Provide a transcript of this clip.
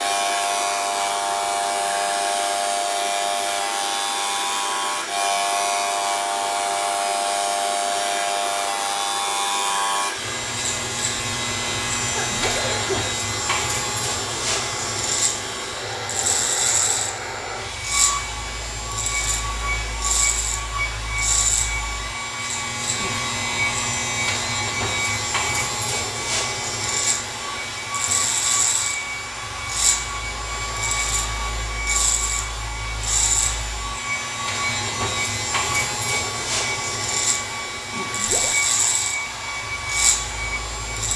(no speech)